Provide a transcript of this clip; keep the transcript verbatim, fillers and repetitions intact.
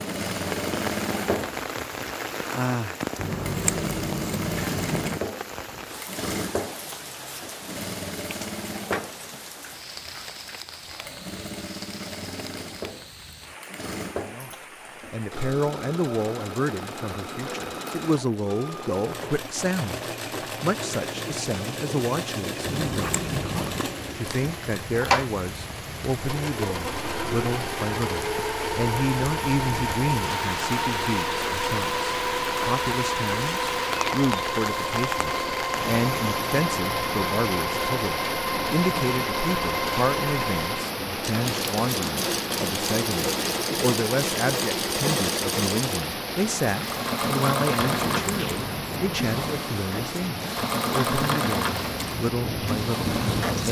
아. And the peril and the woe averted from her future. It was a low, dull, quick sound, much such a sound as a watch makes in a broken car. To think that there I was, opening the door, little by little, and he not even to dream of my secret deeds and thoughts, populous towns, rude fortifications, and an offensive though barbarous pillage, indicated the people far in advance of the vanished wanderings of the Saguenay, or the less abject tenders of New England. They sat, and while I answered cheerily, they chatted of familiar things, opening the door, little by little.